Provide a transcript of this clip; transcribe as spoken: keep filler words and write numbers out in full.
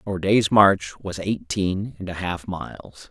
or day's march was eighteen and a half miles.